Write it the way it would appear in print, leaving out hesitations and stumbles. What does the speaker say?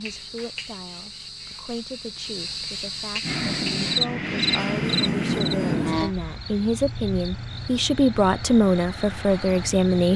his fluent style, acquainted the chief with the fact that the Negro was already under surveillance and that, in his opinion, he should be brought to Mona for further examination.